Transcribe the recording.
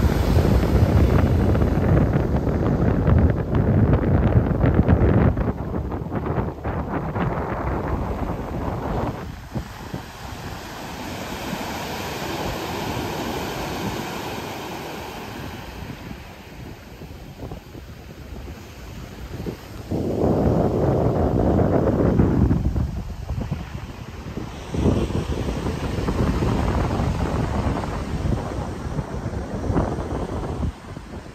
(no speech)